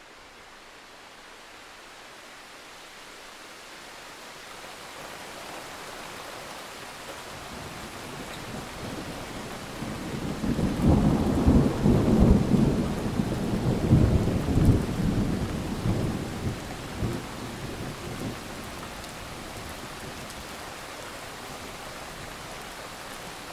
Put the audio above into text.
(no speech)